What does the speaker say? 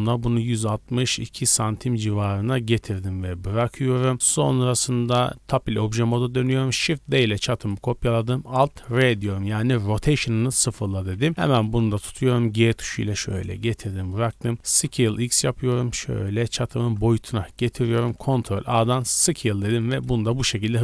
Bunu 162 santim civarına getirdim ve bırakıyorum. Sonrasında Tab ile obje moda dönüyorum. Shift D ile çatımı kopyaladım. Alt R diyorum. Yani rotation'ını sıfırla dedim. Hemen bunu da tutuyorum. G tuşu ile şöyle getirdim, bıraktım. Scale X yapıyorum. Şöyle çatımın boyutuna getiriyorum. Ctrl A'dan Scale dedim ve bunu da bu şekilde